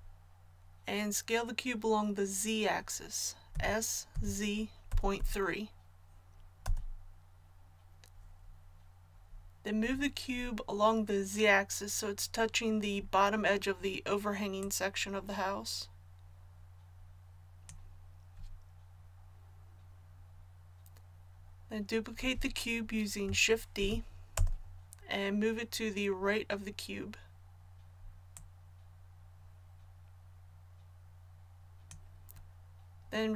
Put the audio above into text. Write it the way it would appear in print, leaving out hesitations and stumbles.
and scale the cube along the z-axis, SZ 0.3. Then move the cube along the z-axis so it's touching the bottom edge of the overhanging section of the house. Then duplicate the cube using Shift D and move it to the right of the cube. Then